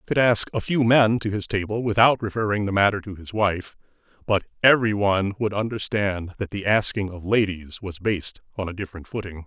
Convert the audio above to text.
could ask a few men to his table without referring the matter to his wife, but everyone would understand that the asking of ladies was based on a different footing.